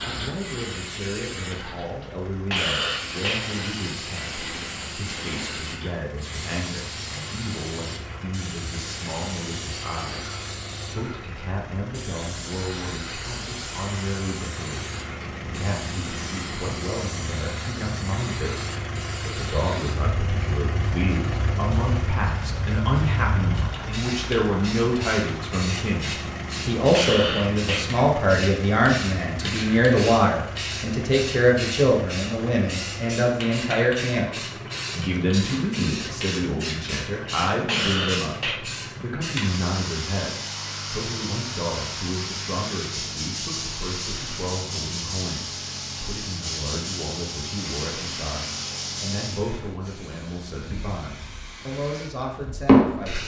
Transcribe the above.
Why drove the chariot in the tall, elderly man wearing a weaver's cap? His face was red with anger, evil like the fiend with his small, malicious eyes. Both the cat and the dog wore awarded countless honorary decorations. The cat could see quite well in there and got to mind this, but the dog was not particularly pleased. A month passed, an unhappy month, in which there were no tidings from the king. He also appointed a small party of the armed men to be near the water, and to take care of the children and the women, and of the entire camp. Give them to me, said the old enchanter. I will bring them up. The company nodded their head, but the one dog, who was the stronger of the two, took the first of the 12 golden coins, put it in the large wallet which he wore at his side, and then both the wonderful animals said goodbye. And Moses offered sacrifices